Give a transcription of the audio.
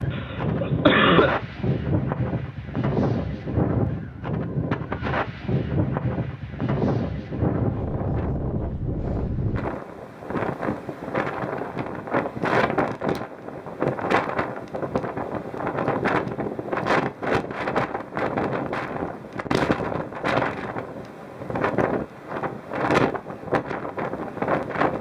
(no speech)